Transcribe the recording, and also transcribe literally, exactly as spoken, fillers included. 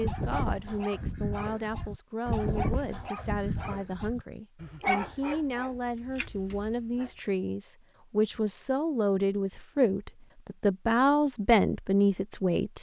is God who makes the wild apples grow in the wood to satisfy the hungry." And he now led her to one of these trees, which was so loaded with fruit that the boughs bent beneath its weight.